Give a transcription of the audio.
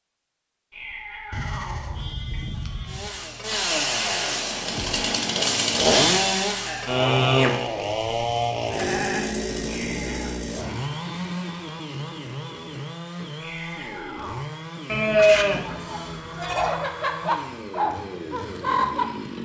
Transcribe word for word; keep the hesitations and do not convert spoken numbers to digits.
(no speech)